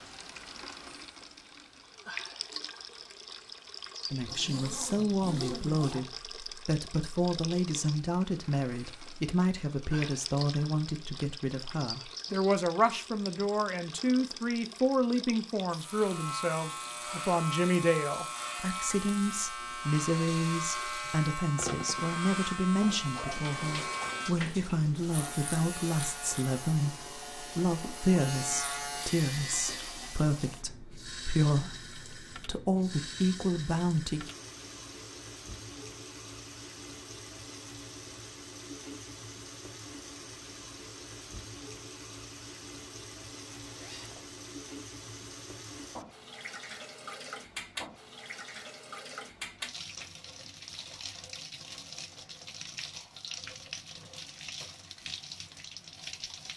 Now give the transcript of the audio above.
Connection was so warmly applauded that but for the lady's undoubted merit, it might have appeared as though they wanted to get rid of her. There was a rush from the door, and 2, 3, 4 leaping forms hurled themselves upon Jimmie Dale. Accidents, miseries, and offences were never to be mentioned before her. Where we find love without lust's leaven, love fearless, tearless, perfect, pure, to all with equal bounty.